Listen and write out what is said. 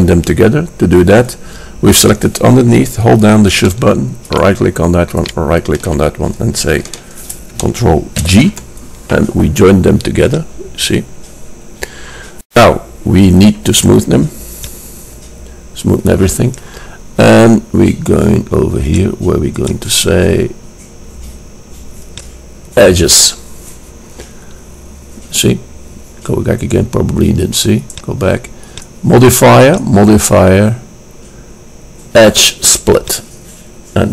them together. To do that, we've selected underneath, hold down the shift button, right click on that one, or right click on that one, and say Control G, and we join them together. See, now we need to smooth them, smoothen everything, and we're going over here where we're going to say edges. See, go back again, probably you didn't see, go back, modifier, edge split, and